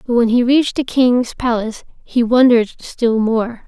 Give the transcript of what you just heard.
But when he reached the king's palace, he wondered still more.